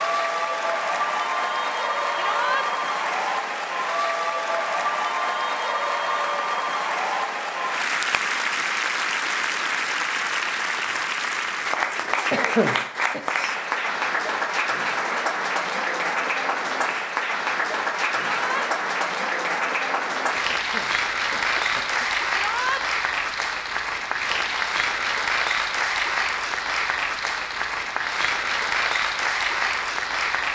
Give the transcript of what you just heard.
(no speech)